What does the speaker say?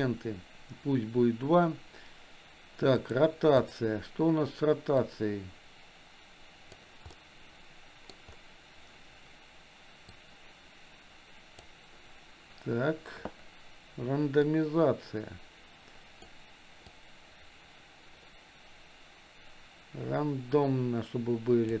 Пусть будет 2. Так, ротация. Что у нас с ротацией? Так, рандомизация. Рандомно, чтобы были.